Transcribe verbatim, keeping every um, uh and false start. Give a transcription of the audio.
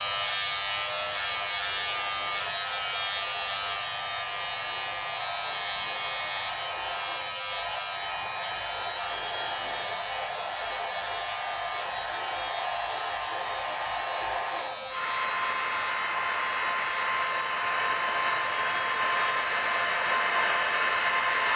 (no speech)